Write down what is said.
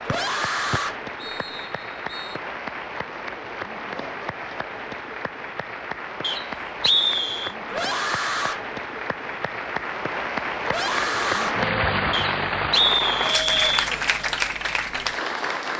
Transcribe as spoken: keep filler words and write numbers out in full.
(no speech)